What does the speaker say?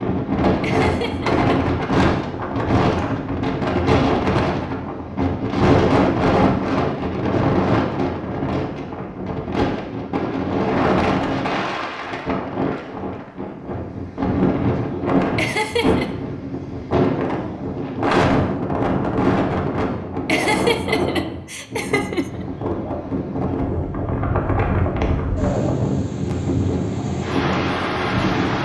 (no speech)